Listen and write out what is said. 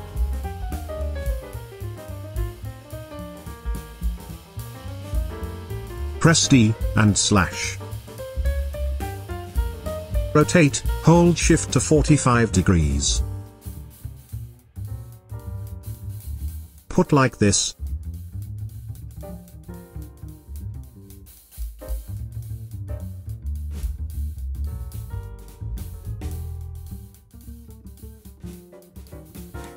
Press D and slash. Rotate, hold shift to 45 degrees. Put like this.